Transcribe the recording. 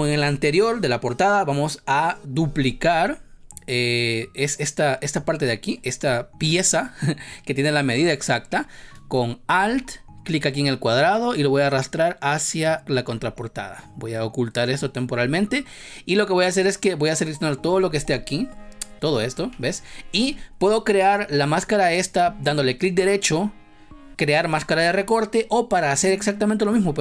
En el anterior de la portada vamos a duplicar es esta parte de aquí, esta pieza que tiene la medida exacta. Con Alt, clic aquí en el cuadrado y lo voy a arrastrar hacia la contraportada. Voy a ocultar esto temporalmente y lo que voy a hacer es que voy a seleccionar todo lo que esté aquí. Todo esto, ¿ves? Y puedo crear la máscara esta dándole clic derecho, crear máscara de recorte, o para hacer exactamente lo mismo,